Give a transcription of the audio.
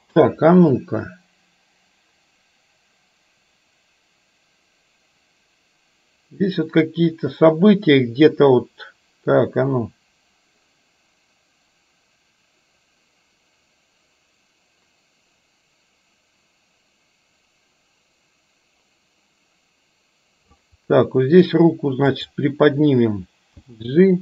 Так, а ну-ка. Здесь вот какие-то события где-то вот. Так, а ну. Так, вот здесь руку, значит, приподнимем. G.